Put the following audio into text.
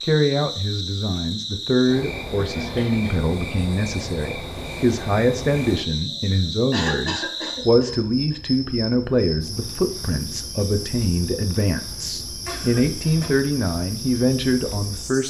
carry out his designs, the third or sustaining pedal became necessary. His highest ambition, in his own words, was to leave to piano players the footprints of attained advance. In 1839, he ventured on the first